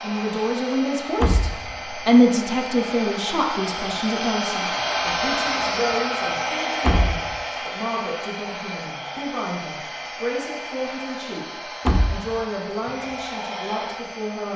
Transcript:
Are the doors or windows forced? And the detective fairly shot these questions at Darcy. The Princess rose and but Margaret did not hear him. And by her, raising her for her cheek, and drawing a blinding shaft of light before her